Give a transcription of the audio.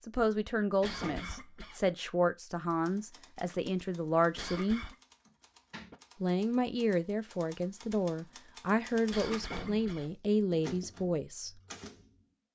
"Suppose we turn goldsmiths," said Schwartz to Hans, as they entered the large city. Laying my ear, therefore, against the door, I heard what was plainly a lady's voice.